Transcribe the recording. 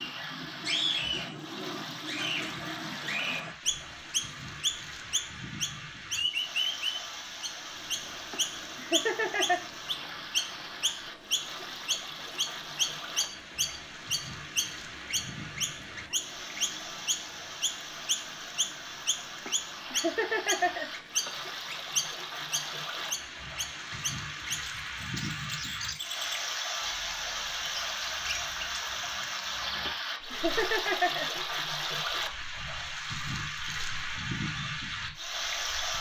(no speech)